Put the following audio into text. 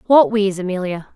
What ways, Amelia?